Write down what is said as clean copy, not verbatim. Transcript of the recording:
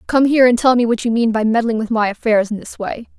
Come here and tell me what you mean by meddling with my affairs in this way.